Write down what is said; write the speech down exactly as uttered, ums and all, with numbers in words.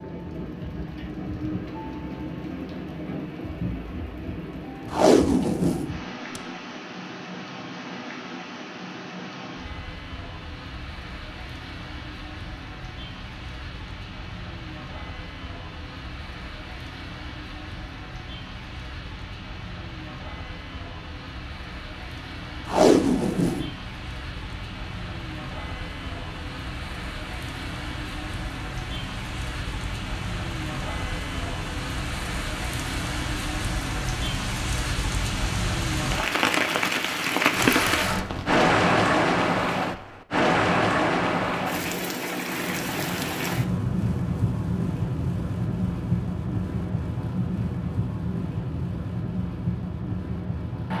(no speech)